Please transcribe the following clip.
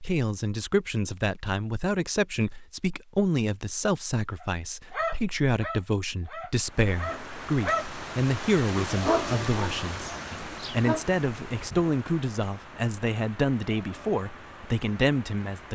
Tales and descriptions of that time, without exception, speak only of the self-sacrifice, patriotic devotion, despair, grief, and the heroism of the Russians. And instead of extolling Kutuzov as they had done the day before, they condemned him as the